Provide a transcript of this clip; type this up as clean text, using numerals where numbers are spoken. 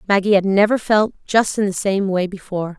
Maggie had never felt just in the same way before.